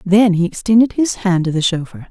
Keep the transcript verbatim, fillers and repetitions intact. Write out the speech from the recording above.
Then he extended his hand to the chauffeur.